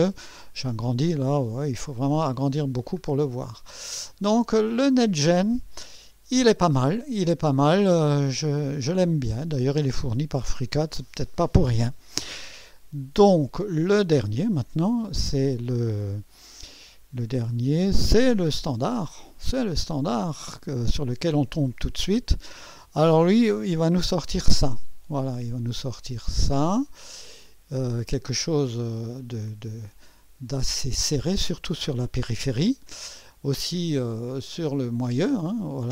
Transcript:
J'ai agrandi là, ouais, il faut vraiment agrandir beaucoup pour le voir. Donc le NetGen, il est pas mal, je l'aime bien. D'ailleurs, il est fourni par FreeCAD, c'est peut-être pas pour rien. Donc le dernier maintenant, c'est le standard. C'est le standard sur lequel on tombe tout de suite. Alors lui, il va nous sortir ça. Voilà, il va nous sortir ça. Quelque chose d'assez serré, surtout sur la périphérie. Aussi sur le moyeu. Hein, voilà.